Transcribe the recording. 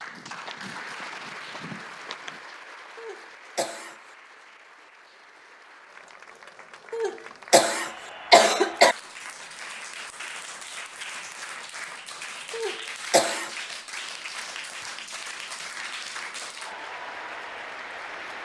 (no speech)